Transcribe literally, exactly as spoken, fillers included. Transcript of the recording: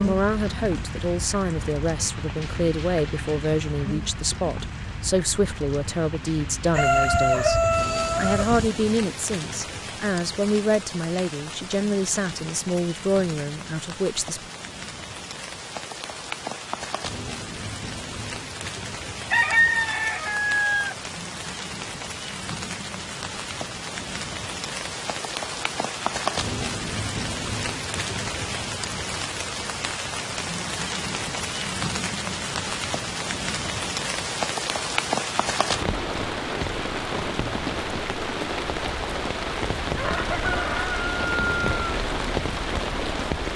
Morin had hoped that all sign of the arrest would have been cleared away before Virginie reached the spot. So swiftly were terrible deeds done in those days. I had hardly been in it since, as, when we read to my lady, she generally sat in the small withdrawing room out of which the